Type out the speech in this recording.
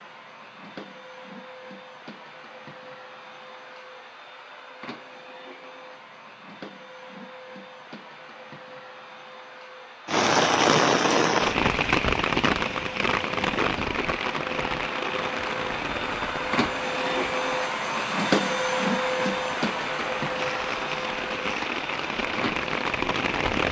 (no speech)